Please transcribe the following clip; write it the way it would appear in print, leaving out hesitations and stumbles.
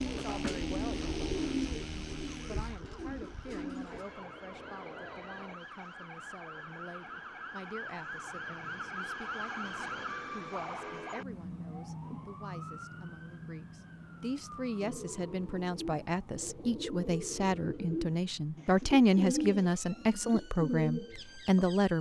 It's all very well, but I am tired of fearing when I open a fresh bottle that the wine will come from the cellar of Milady. My dear Athos, said Aramis, you speak like Nestor, who was, as everyone knows, the wisest among the Greeks. These 3 yeses had been pronounced by Athos, each with a sadder intonation. D'Artagnan has given us an excellent program, and the letter